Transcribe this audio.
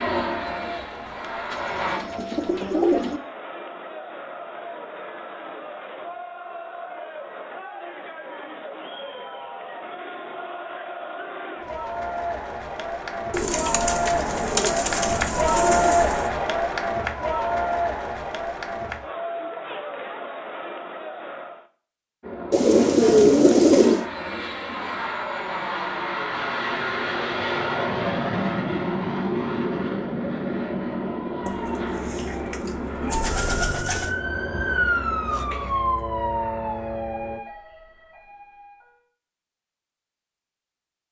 (no speech)